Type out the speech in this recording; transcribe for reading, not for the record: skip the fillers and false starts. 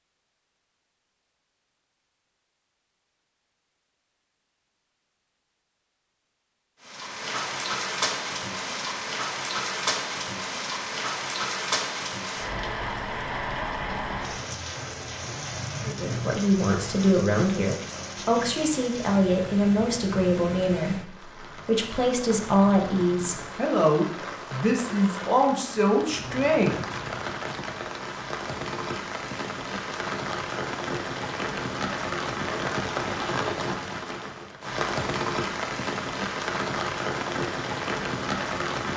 What he wants to do around here. Oakes received Elliot in a most agreeable manner, which placed us all at ease. Hello, this is all so strange.